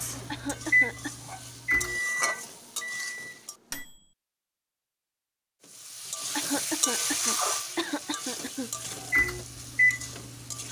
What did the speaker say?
(no speech)